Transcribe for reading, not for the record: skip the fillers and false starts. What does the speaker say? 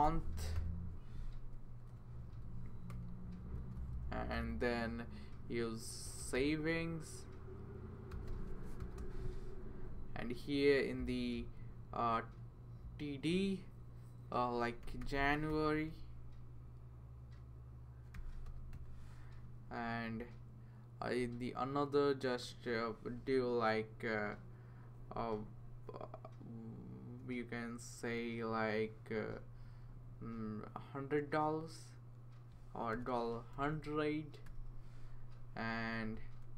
and then use savings, and here in the TD like January, and in the another just do like you can say like $100 or $100, and